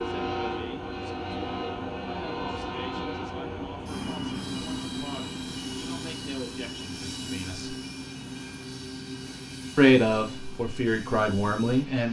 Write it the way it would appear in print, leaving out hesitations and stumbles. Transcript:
Afraid of, Porphyry cried warmly, and